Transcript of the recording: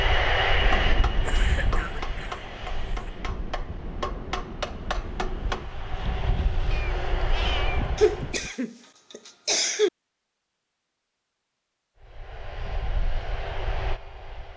(no speech)